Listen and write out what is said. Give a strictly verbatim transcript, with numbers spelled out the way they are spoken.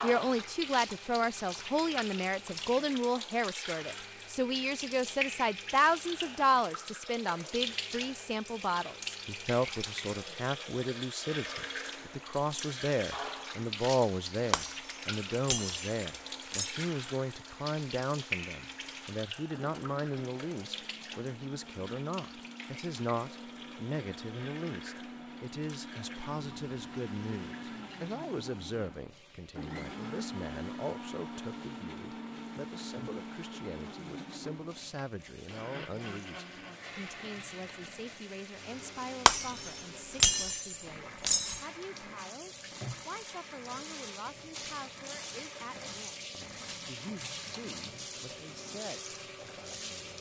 We are only too glad to throw ourselves wholly on the merits of Golden Rule Hair Restorative. So we years ago set aside thousands of dollars to spend on big free sample bottles. We felt with a sort of half-witted lucidity that the cross was there, and the ball was there, and the dome was there, that he was going to climb down from them, and that he did not mind in the least whether he was killed or not. It is not negative in the least. It is as positive as good news. As I was observing, continued Michael, this man also took the view that the symbol of Christianity was a symbol of savagery and our unreason. Contains Leslie's safety razor and spiral stopper and six Leslie blades. Have you, Kyle? Why suffer longer when Rossman's cow tour is at hand? Did you see what they said?